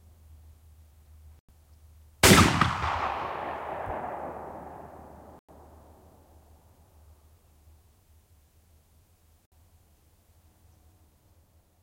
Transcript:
(no speech)